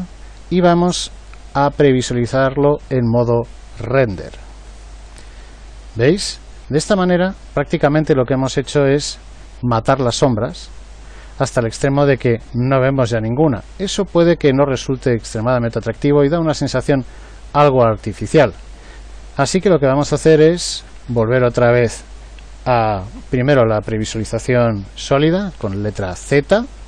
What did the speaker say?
y vamos a previsualizarlo en modo render. ¿Veis? De esta manera prácticamente lo que hemos hecho es matar las sombras hasta el extremo de que no vemos ya ninguna. Eso puede que no resulte extremadamente atractivo y da una sensación algo artificial. Así que lo que vamos a hacer es volver otra vez a primero la previsualización sólida con letra Z